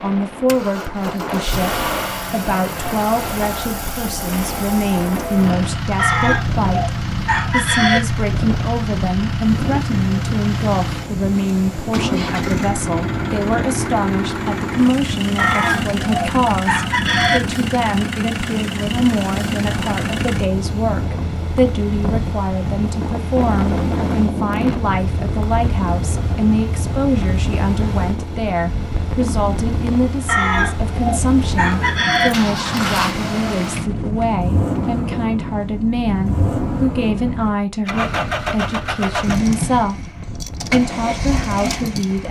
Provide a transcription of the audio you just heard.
On the forward part of the ship, about 12 wretched persons remained in most desperate plight, the seas breaking over them and threatening to engulf the remaining portion of the vessel. They were astonished at the commotion that the quake had caused, but to them it appeared little more than a part of the day's work. The duty required them to perform a confined life at the lighthouse, and the exposure she underwent there resulted in the disease of consumption, from which she rapidly wasted away. A kind-hearted man, who gave an eye to her education himself, and taught her how to read